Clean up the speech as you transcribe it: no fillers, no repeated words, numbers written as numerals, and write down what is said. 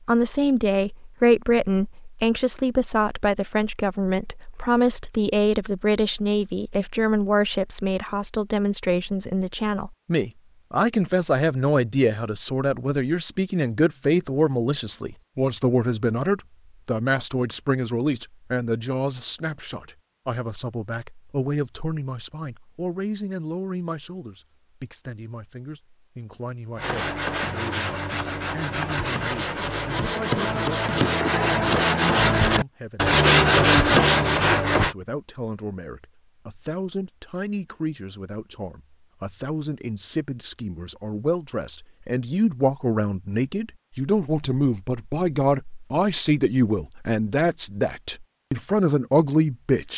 On the same day, Great Britain, anxiously besought by the French government, promised the aid of the British Navy if German warships made hostile demonstrations in the Channel. I confess I have no idea how to sort out whether you're speaking in good faith or maliciously. Once the word has been uttered, the mastoid spring is released, and the jaws snap shut. I have a supple back, a way of turning my spine, or raising and lowering my shoulders, extending my fingers, inclining my head, raising my hands, without talent or merit, 1,000 tiny creatures without charm, 1,000 insipid schemers are well dressed, and you'd walk around naked? You don't want to move, but by God, I see that you will, and that's that. In front of an ugly bitch.